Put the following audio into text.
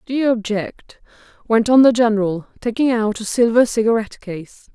"Do you object?" went on the General, taking out a silver cigarette case.